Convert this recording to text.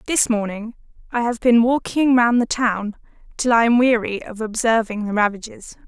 This morning I have been walking round the town till I am weary of observing the ravages.